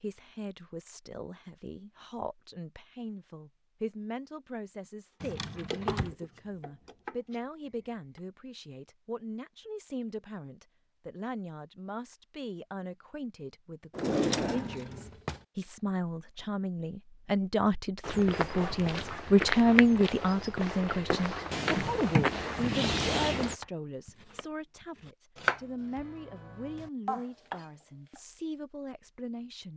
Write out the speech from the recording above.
His head was still heavy, hot and painful, his mental processes thick with lees of coma. But now he began to appreciate what naturally seemed apparent, that Lanyard must be unacquainted with the cause of injuries. He smiled charmingly and darted through the portieres, returning with the articles in question. The Hollywood, these observant strollers, saw a tablet to the memory of William Lloyd Garrison. Conceivable explanation.